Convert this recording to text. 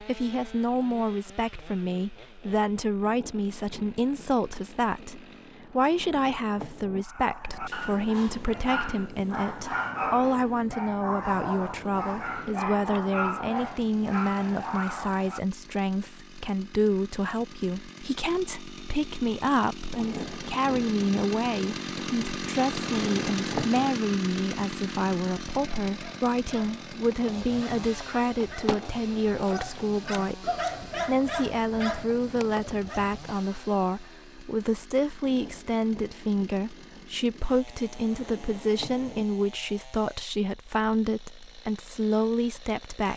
if he has no more respect for me than to write me such an insult as that, why should I have the respect for him to protect him in it? All I want to know about your trouble is whether there is anything a man of my size and strength can do to help you. He can't pick me up and carry me away and dress me and marry me as if I were a pauper. Writing would have been a discredit to a 10-year-old schoolboy. Nancy Ellen threw the letter back on the floor. With a stiffly extended finger, she poked it into the position in which she thought she had found it, and slowly stepped back.